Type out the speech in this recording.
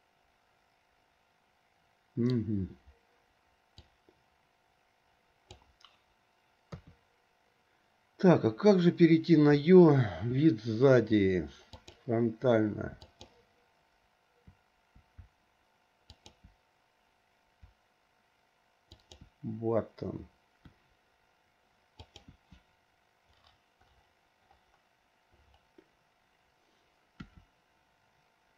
Так, а как же перейти на Ю, вид сзади, фронтально? Button.